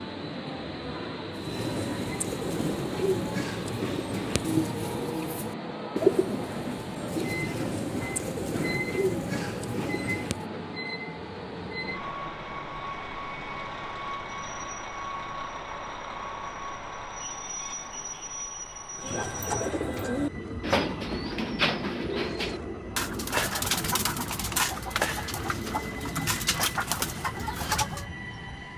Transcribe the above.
(no speech)